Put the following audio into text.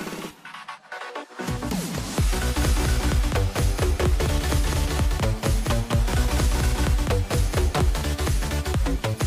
(no speech)